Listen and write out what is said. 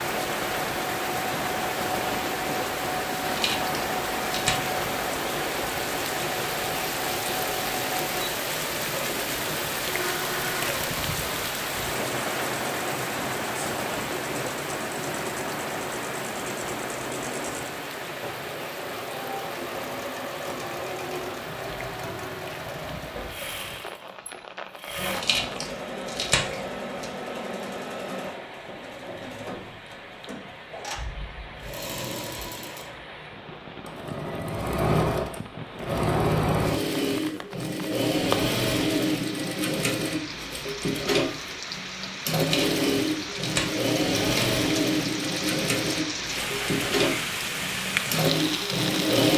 (no speech)